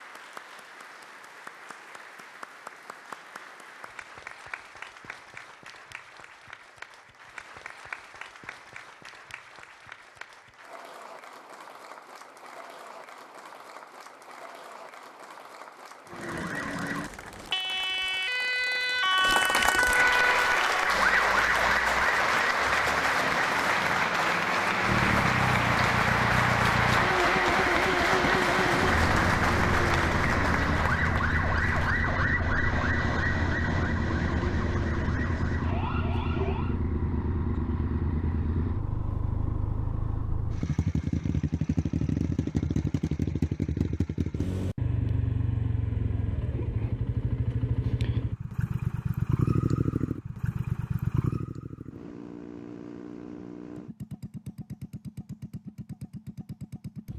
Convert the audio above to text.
(no speech)